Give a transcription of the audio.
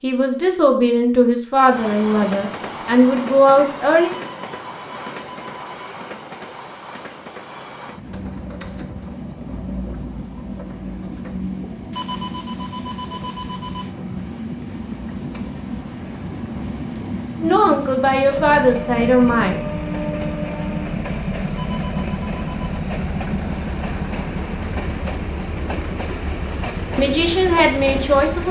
He was disobedient to his father and mother and would go out early. No uncle by your father's side or mine. Magician had made choice of